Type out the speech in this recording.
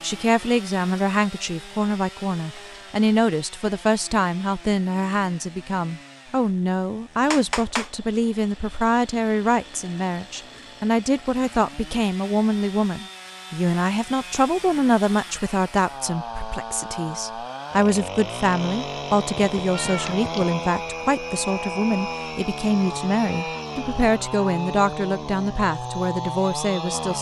She carefully examined her handkerchief corner by corner, and he noticed for the first time how thin her hands had become. "Oh no, I was brought up to believe in the proprietary rights in marriage, and I did what I thought became a womanly woman. You and I have not troubled one another much with our doubts and perplexities. I was of good family, altogether your social equal, in fact, quite the sort of woman it became you to marry." To prepare to go in, the doctor looked down the path to where the divorcee was still